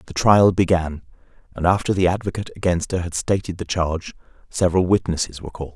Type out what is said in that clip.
The trial began, and after the advocate against her had stated the charge, several witnesses were called.